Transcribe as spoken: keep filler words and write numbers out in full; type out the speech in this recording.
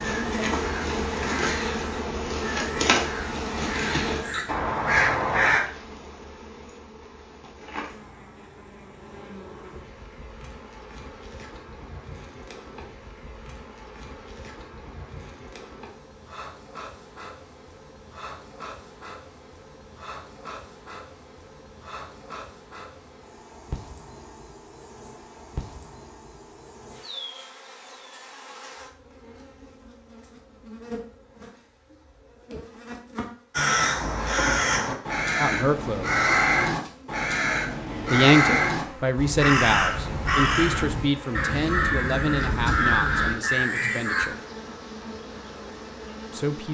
Out in her clothes. They yanked it by resetting valves, increased her speed from ten to eleven and a half knots on the same expenditure. So